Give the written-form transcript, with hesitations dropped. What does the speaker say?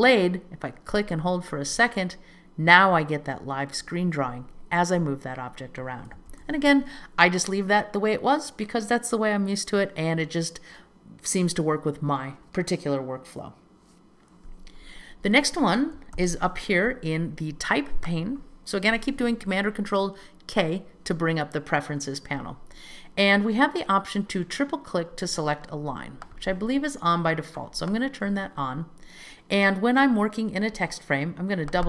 Blade, if I click and hold for a second, now I get that live screen drawing as I move that object around. And again, I just leave that the way it was because that's the way I'm used to it, and it just seems to work with my particular workflow. The next one is up here in the type pane. So again, I keep doing Command or Control K to bring up the preferences panel. And we have the option to triple click to select a line, which I believe is on by default. So I'm going to turn that on. And when I'm working in a text frame, I'm going to double